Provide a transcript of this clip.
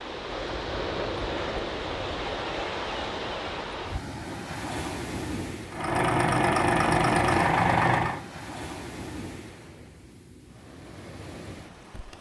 (no speech)